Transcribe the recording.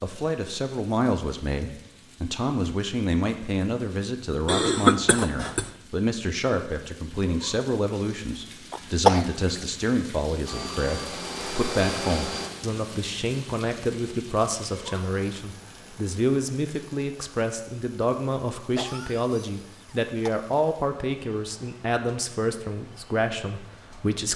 A flight of several miles was made, and Tom was wishing they might pay another visit to the Robertsmont Seminary, but Mr. Sharp, after completing several evolutions designed to test the steering qualities of the craft, put back home. One of the chain connected with the process of generation. This view is mythically expressed in the dogma of Christian theology that we are all partakers in Adam's first transgression, which is